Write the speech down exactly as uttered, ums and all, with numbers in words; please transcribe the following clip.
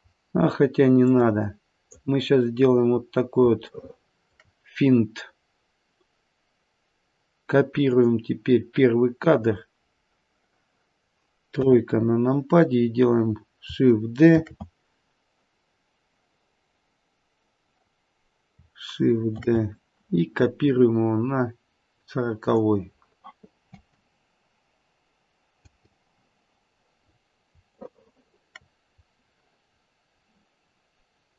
А хотя не надо. Мы сейчас сделаем вот такой вот финт. Копируем теперь первый кадр. Тройка на нампаде и делаем Shift-D. Shift-D. И копируем его на сороковой.